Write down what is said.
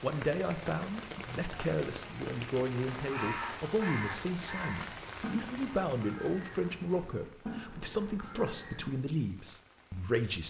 One day I found, left carelessly on the drawing-room table, a volume of Saint-Simon, beautifully bound in old French morocco, with something thrust between the leaves. Outrageous